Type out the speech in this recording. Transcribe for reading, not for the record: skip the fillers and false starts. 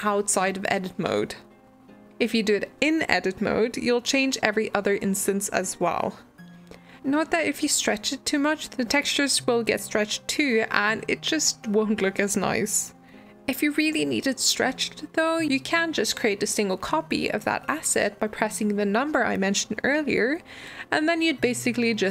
outside of edit mode. If you do it in edit mode, you'll change every other instance as well. Note that if you stretch it too much, the textures will get stretched too, and it just won't look as nice. If you really need it stretched though, you can just create a single copy of that asset by pressing the number I mentioned earlier, and then you'd basically just